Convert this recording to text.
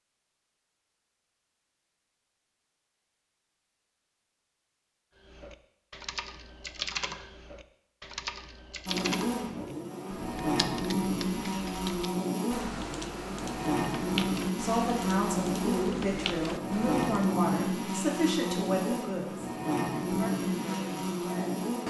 Solve amounts of food, vitriol, uniform water, sufficient to wet the goods.